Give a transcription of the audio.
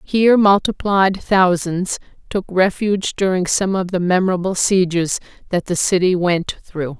Here multiplied thousands took refuge during some of the memorable sieges that the city went through.